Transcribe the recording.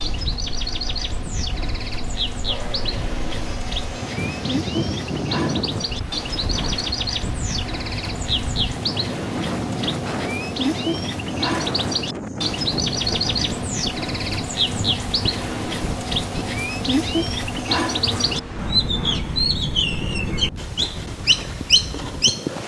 (no speech)